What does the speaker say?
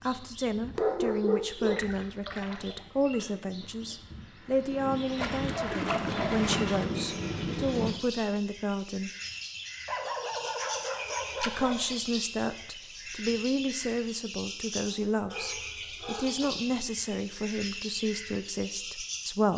After dinner, during which Ferdinand recounted all his adventures, Lady Armine invited him, when she rose, to walk with her in the garden. The consciousness that, to be really serviceable to those he loves, it is not necessary for him to cease to exist, as well.